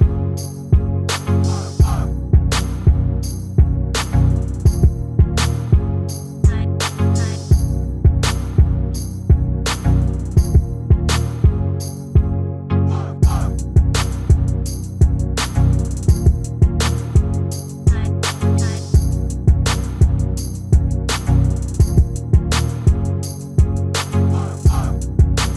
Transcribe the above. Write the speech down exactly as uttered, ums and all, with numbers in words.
(no speech)